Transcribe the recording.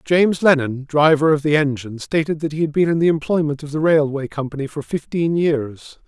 James Lennon, driver of the engine, stated that he had been in the employment of the railway company for 15 years.